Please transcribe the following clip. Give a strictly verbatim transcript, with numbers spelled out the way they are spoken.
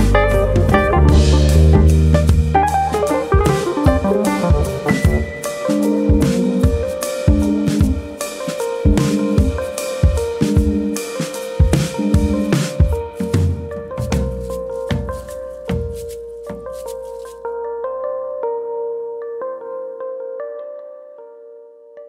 (no speech)